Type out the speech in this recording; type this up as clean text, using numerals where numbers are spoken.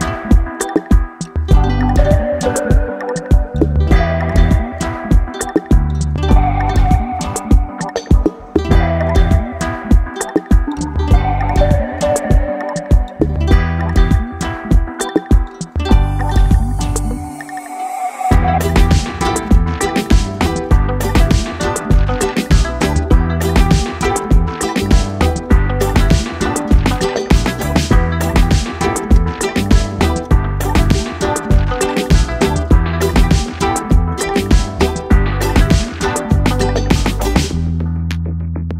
(no speech)